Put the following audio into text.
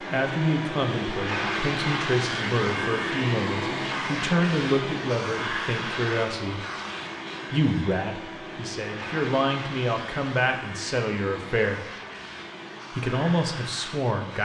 After he had contemplated Crimson Trace's word for a few moments, he turned and looked at Leverett with faint curiosity. "You rat," he said. "If you're lying to me, I'll come back and settle your affair." He could almost have sworn